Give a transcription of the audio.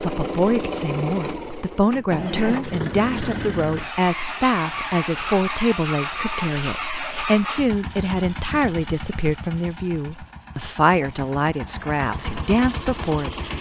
But before he could say more, the phonograph turned and dashed up the road as fast as its 4 table legs could carry it, and soon it had entirely disappeared from their view. The fire delighted Scraps, who danced before it,